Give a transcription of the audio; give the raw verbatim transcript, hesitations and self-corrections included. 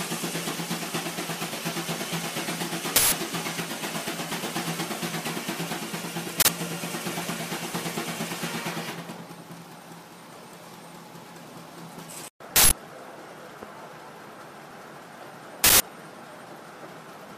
(no speech)